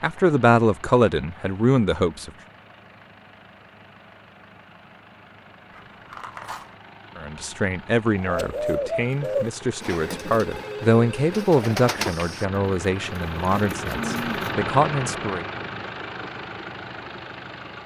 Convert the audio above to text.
After the Battle of Culloden had ruined the hopes of and strained every nerve to obtain Mr. Stewart's pardon. Though incapable of induction or generalization in the modern sense, they caught an inspiration